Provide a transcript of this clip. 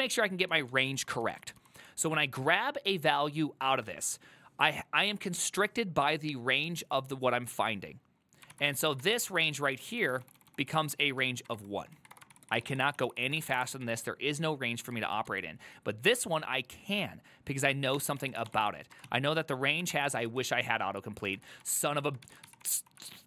make sure I can get my range correct. So when I grab a value out of this, I am constricted by the range of what I'm finding. And so this range right here becomes a range of 1. I cannot go any faster than this. There is no range for me to operate in. But this one I can, because I know something about it. I know that the range has, I wish I had autocomplete. Son of a